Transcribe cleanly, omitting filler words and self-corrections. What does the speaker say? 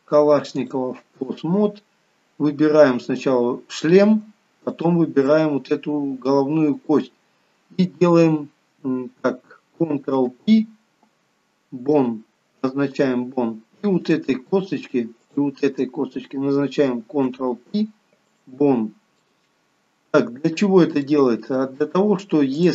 Калашникова ProSmod. Выбираем сначала шлем, потом выбираем вот эту головную кость. И делаем как Ctrl-P, Bone, назначаем Bone. И вот этой косточки, назначаем Ctrl-P, Bone. Так, для чего это делается? Для того, что если